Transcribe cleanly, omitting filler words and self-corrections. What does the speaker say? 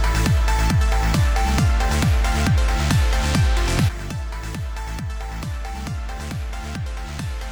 (no speech)